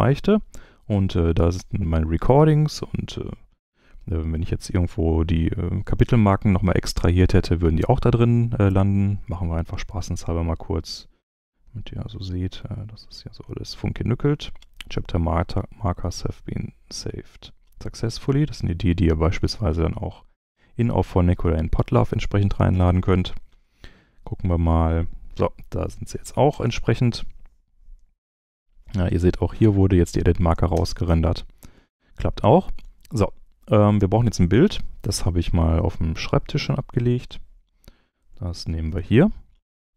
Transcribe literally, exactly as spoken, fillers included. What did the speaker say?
reichte. Und äh, da sind meine Recordings und äh, wenn ich jetzt irgendwo die äh, Kapitelmarken nochmal extrahiert hätte, würden die auch da drin äh, landen. Machen wir einfach spaßenshalber mal kurz, damit ihr also seht, äh, das ist ja so alles funkgenückelt. Chapter Markers have been saved successfully. Das sind die, die ihr beispielsweise dann auch in Auphonic oder in Podlove entsprechend reinladen könnt. Gucken wir mal. So, da sind sie jetzt auch entsprechend. Ja, ihr seht auch, hier wurde jetzt die Edit-Marker rausgerendert. Klappt auch. So, ähm, wir brauchen jetzt ein Bild. Das habe ich mal auf dem Schreibtisch schon abgelegt. Das nehmen wir hier.